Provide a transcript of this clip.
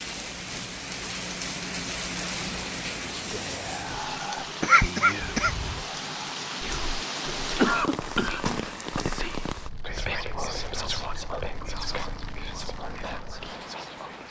(no speech)